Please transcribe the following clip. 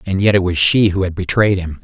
and yet it was she who had betrayed him.